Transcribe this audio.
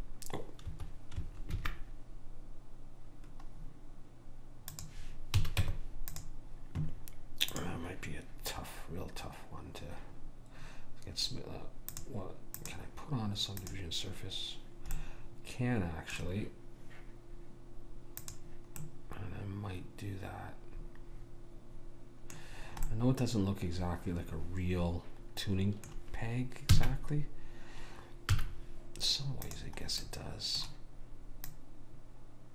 That might be a real tough one to get smooth out. What can I put on a subdivision surface? Can actually, and I might do that. I know it doesn't look exactly like a real tuning peg exactly. In some ways I guess it does.